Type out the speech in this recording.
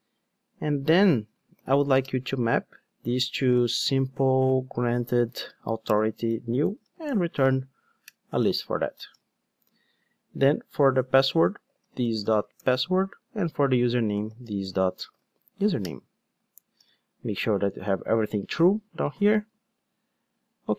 And then I would like you to map these to simple granted authority new and return a list for that. Then for the password, this dot password, and for the username, this dot username. Make sure that you have everything true down here.